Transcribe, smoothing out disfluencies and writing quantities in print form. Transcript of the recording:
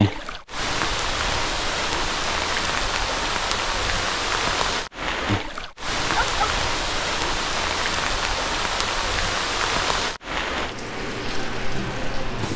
(no speech)